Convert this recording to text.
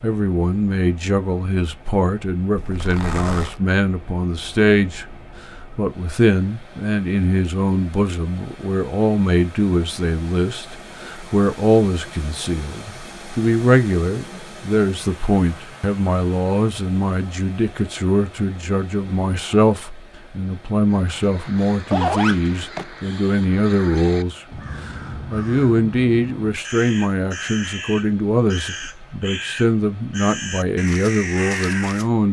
Everyone may juggle his part and represent an honest man upon the stage, but within and in his own bosom, where all may do as they list, where all is concealed. To be regular, there's the point. Have my laws and my judicature to judge of myself, and apply myself more to these than to any other rules. I do indeed restrain my actions according to others, but extend them not by any other rule than my own.